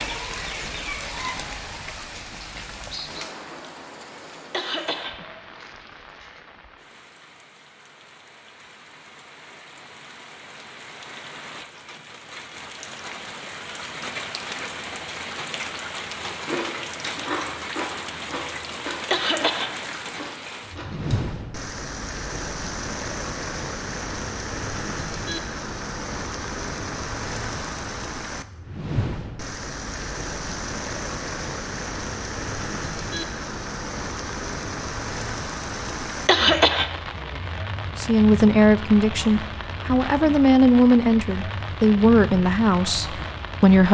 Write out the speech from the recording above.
And with an air of conviction, however the man and woman entered, they were in the house. When your